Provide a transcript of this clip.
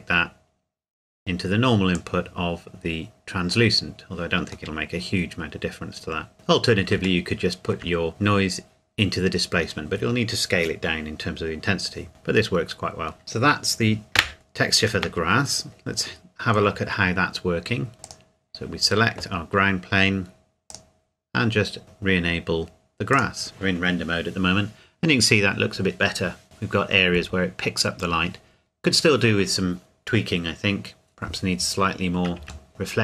that into the normal input of the translucent, although I don't think it'll make a huge amount of difference to that. Alternatively, you could just put your noise into the displacement, but you'll need to scale it down in terms of the intensity, but this works quite well. So that's the texture for the grass. Let's have a look at how that's working. So we select our ground plane and just re-enable the grass. We're in render mode at the moment, and you can see that looks a bit better. We've got areas where it picks up the light. Could still do with some tweaking, I think. Perhaps needs slightly more reflection.